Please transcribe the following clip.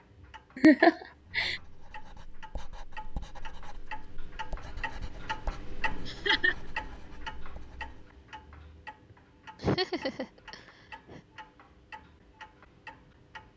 (no speech)